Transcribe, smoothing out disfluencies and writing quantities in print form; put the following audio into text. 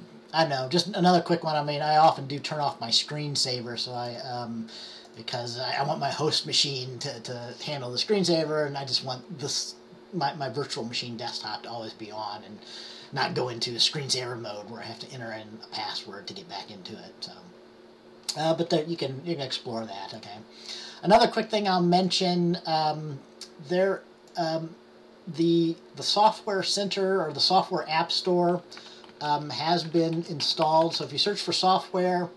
I know, just another quick one. I mean, I often do turn off my screensaver, so because I want my host machine to handle the screensaver, and I just want this my virtual machine desktop to always be on and not go into a screensaver mode where I have to enter in a password to get back into it. So, but there, you can explore that. Okay. Another quick thing I'll mention: the Software Center or the Software App Store has been installed. So if you search for software